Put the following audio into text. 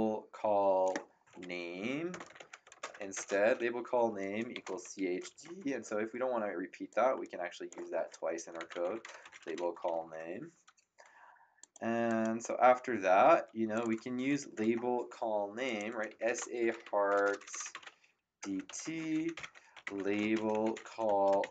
We'll call name instead. Label call name equals chd. And so if we don't want to repeat that, we can actually use that twice in our code. Label call name. And so after that, we can use label call name, right? sa hearts dt label call